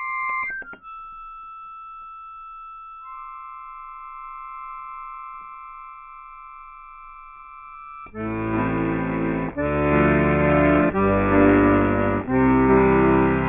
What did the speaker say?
(no speech)